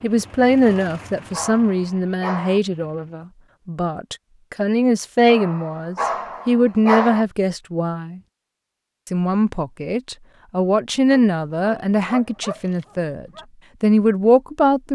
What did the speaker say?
It was plain enough that for some reason the man hated Oliver, but, cunning as Fagin was, he would never have guessed why. In one pocket, a watch in another, and a handkerchief in a third. Then he would walk about the